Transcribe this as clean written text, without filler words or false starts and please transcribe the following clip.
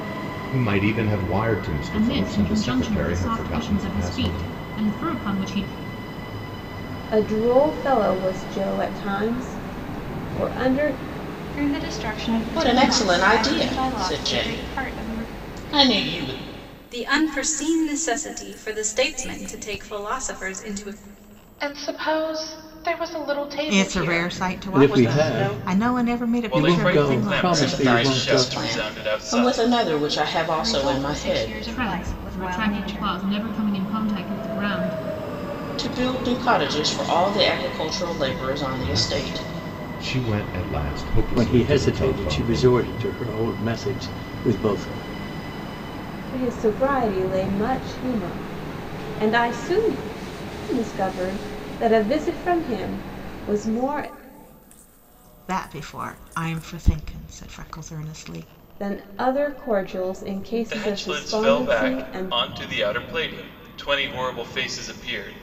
He might even have wired to Mr. Phillips and the secretary had forgotten to pass on. And the fur upon which he... A droll fellow was Joe at times, for under... Through the destruction of... What an excellent idea, said Jane. I knew you would... The unforeseen necessity for the statesman to take philosophers into... And suppose there was a little table It's a rare sight to watch. If we had... I know I never made a picture of anything like that. And with another which I have also in my head. Tracks, with retractable claws never coming in contact with the ground. To build new cottages for all the agricultural laborers on the estate. She went at last, hopelessly. When he hesitated, she resorted to her old methods with both. For his sobriety lay much humor, and I soon discovered that a visit from him was more... That before, I'm for thinking, said Freckles earnestly. Than other cordials in cases of despondency and... onto the outer plating. 20 horrible faces appeared.